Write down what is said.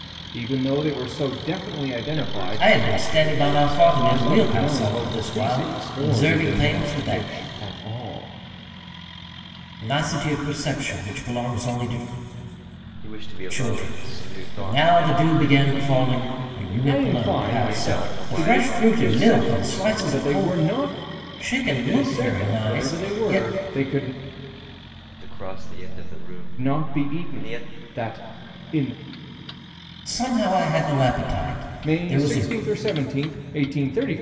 Even though they were so definitely identified, I had been standing by my father in his wheelhouse all of this while, observing things with that nicety of perception which belongs only to children. Now the dew began falling, and ripple passed out. Fresh fruit and milk and slices of cold chicken looked very nice, yet they could across the end of the room not be eaten. Yet that in somehow I had no appetite. May 16th or 17th, 1835.